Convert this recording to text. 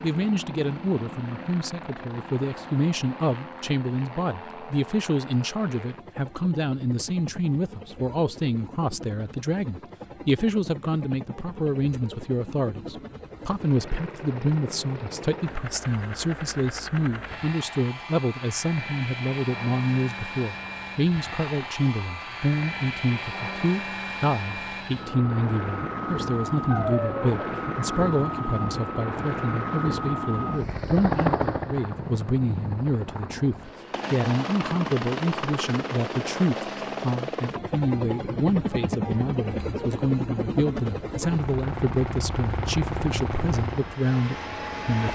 they've managed to get an order from the Home Secretary for the exhumation of Chamberlain's body. The officials in charge of it have come down in the same train with us. We're all staying across there at the Dragon. The officials have gone to make the proper arrangements with your authorities. Coffin was packed to the brim with sawdust, tightly pressed in. The surface lay smooth, undisturbed, leveled as some hand had leveled it long years before. James Cartwright Chamberlain, born 1852, died 1891. Of course, there was nothing to do but wait, and Spargo occupied himself by reflecting that every spadeful of earth thrown out of that grave was bringing him nearer to the truth. He had an unconquerable intuition that the truth, at any rate one phase of the Marbury case, was going to be revealed to them. The sound of the laughter broke the spell. The chief official present looked round him with